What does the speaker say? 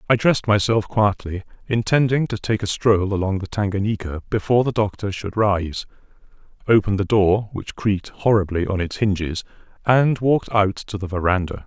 I dressed myself quietly, intending to take a stroll along the Tanganyika before the doctor should rise, opened the door, which creaked horribly on its hinges, and walked out to the veranda.